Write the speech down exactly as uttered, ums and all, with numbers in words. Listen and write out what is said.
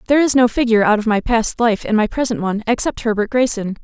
There is no figure out of my past life in my present one except Herbert Grayson.